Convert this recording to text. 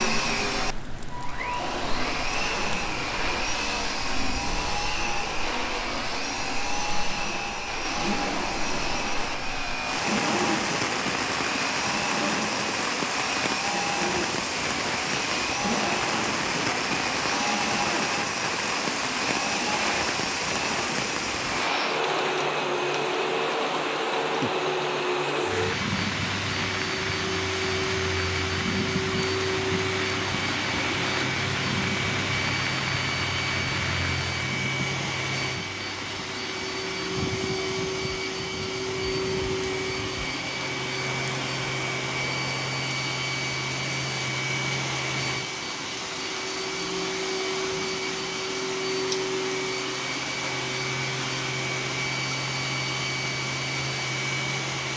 (no speech)